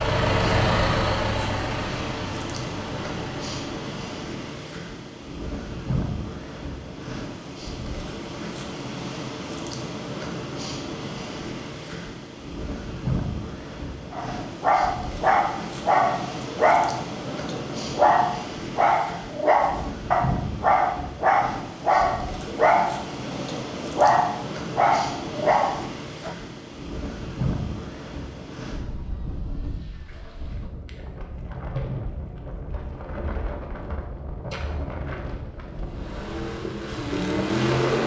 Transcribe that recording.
(no speech)